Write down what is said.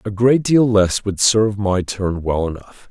A great deal less would serve my turn well enough.